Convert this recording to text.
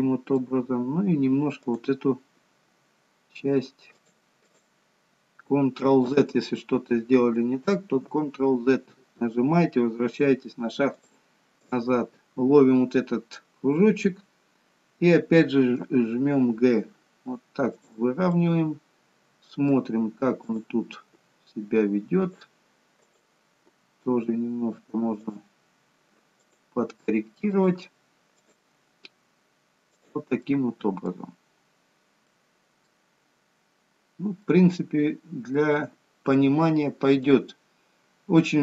вот образом. Ну и немножко вот эту часть Ctrl-Z. Если что-то сделали не так, то Ctrl-Z нажимаете, возвращаетесь на шаг назад. Ловим вот этот кружочек и опять же жмем G. Вот так выравниваем. Смотрим, как он тут себя ведет. Тоже немножко можно подкорректировать. Вот таким вот образом. Ну, в принципе, для понимания пойдет. Очень